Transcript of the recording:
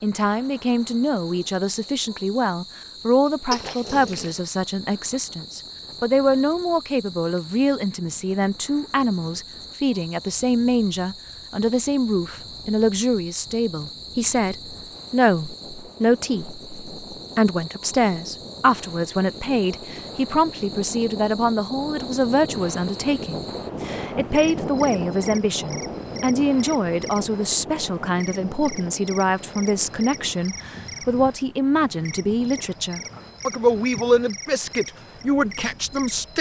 In time they came to know each other sufficiently well for all the practical purposes of such an existence, but they were no more capable of real intimacy than two animals feeding at the same manger, under the same roof, in a luxurious stable. He said no tea, and went upstairs. Afterwards, when it paid, he promptly perceived that upon the whole it was a virtuous undertaking. It paved the way of his ambition, and he enjoyed also the special kind of importance he derived from this connection with what he imagined to be literature. Look of a weevil in a biscuit! You would catch them